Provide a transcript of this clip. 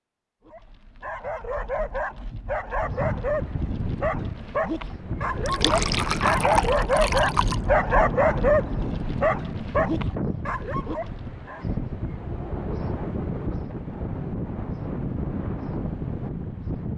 (no speech)